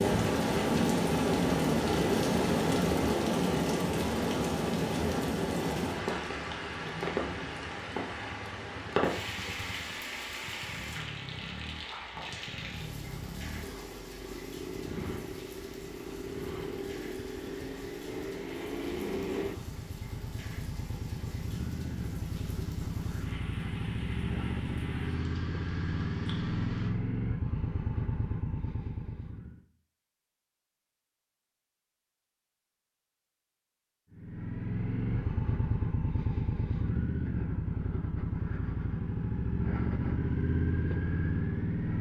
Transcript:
(no speech)